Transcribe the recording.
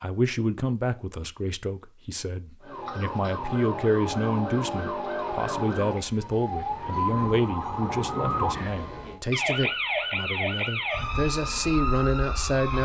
"I wish you would come back with us, Greystoke," he said, "and if my appeal carries no inducement, possibly that of Smith Oldwick and the young lady who just left us may." "Taste of it," muttered another. "There's a sea running outside now.